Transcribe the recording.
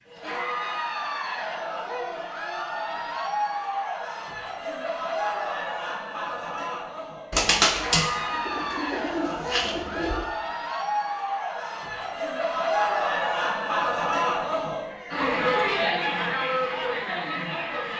(no speech)